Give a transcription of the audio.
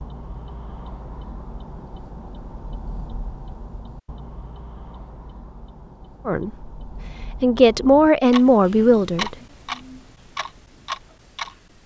And get more and more bewildered.